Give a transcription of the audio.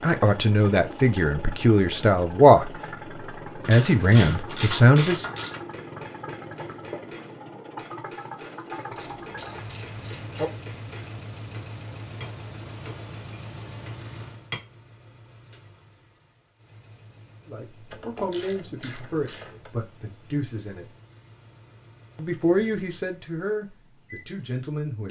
I ought to know that figure and peculiar style of walk. As he ran, the sound of his... Or call me names if you prefer it, but the deuce is in it. Before you, he said to her, the two gentlemen who had